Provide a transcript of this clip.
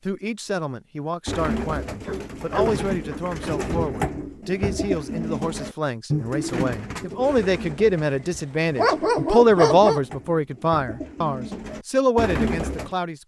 Through each settlement, he walked Stark quietly, but always ready to throw himself forward, dig his heels into the horse's flanks, and race away. If only they could get him at a disadvantage and pull their revolvers before he could fire. Stars silhouetted against the cloudy sky.